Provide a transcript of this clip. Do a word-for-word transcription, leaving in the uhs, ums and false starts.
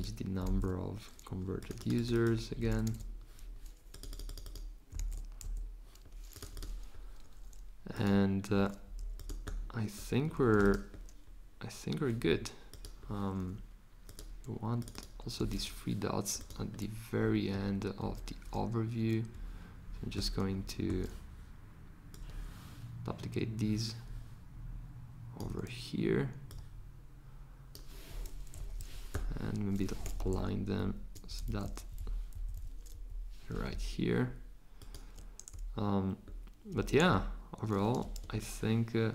the number of converted users again. And uh, I think we're I think we're good. Um, we want also these three dots at the very end of the overview. So I'm just going to duplicate these over here and maybe align them so that right here. Um, but yeah, overall, I think uh,